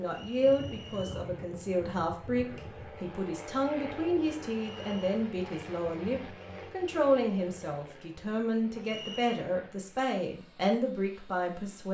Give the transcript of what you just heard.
not yield because of a concealed half brick, he put his tongue between his teeth and then bit his lower lip, controlling himself, determined to get the better of the spade and the brick by persuasion.